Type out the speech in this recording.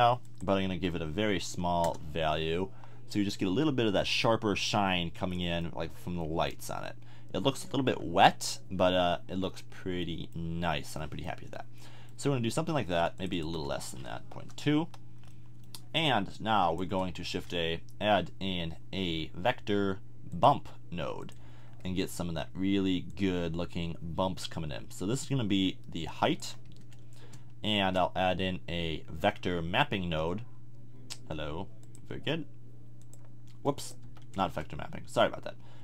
but I'm going to give it a very small value. So you just get a little bit of that sharper shine coming in, like from the lights on it. It looks a little bit wet, but it looks pretty nice, and I'm pretty happy with that. So we're going to do something like that, maybe a little less than that, 0.2. And now we're going to Shift A, add in a vector bump node, and get some of that really good looking bumps coming in. So this is going to be the height, and I'll add in a vector mapping node. Hello, very good. Whoops, not vector mapping, sorry about that.